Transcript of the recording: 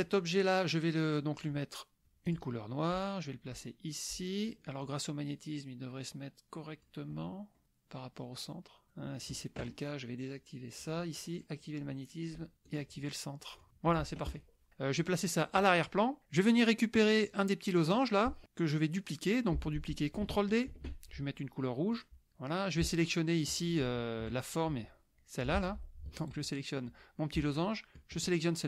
Cet objet-là, je vais donc lui mettre une couleur noire, je vais le placer ici. Alors grâce au magnétisme, il devrait se mettre correctement par rapport au centre. Si c'est pas le cas, je vais désactiver ça, ici, activer le magnétisme et activer le centre. Voilà, c'est parfait. Je vais placer ça à l'arrière-plan. Je vais venir récupérer un des petits losanges là, que je vais dupliquer. Donc pour dupliquer, CTRL-D, je vais mettre une couleur rouge. Voilà, je vais sélectionner ici la forme, celle-là, là. Donc je sélectionne mon petit losange, je sélectionne celle-là.